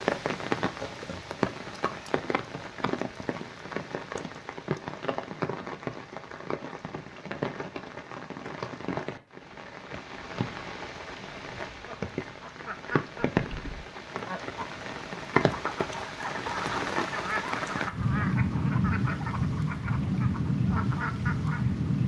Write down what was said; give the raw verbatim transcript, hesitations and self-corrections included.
(no speech)